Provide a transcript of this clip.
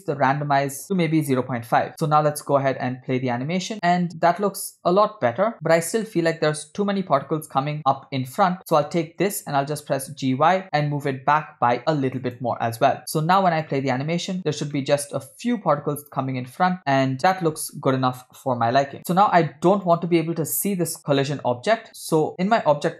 the randomize to maybe 0.5. So now let's go ahead and play the animation, and that looks a lot better, but I still feel like there's too many particles coming up in front. So I'll take this and I'll just press GY and move it back by a little bit more as well. So now when I play the animation, there should be just a few particles coming in front, and that looks good enough for my liking. So now I don't want to be able to see this collision object. So in my object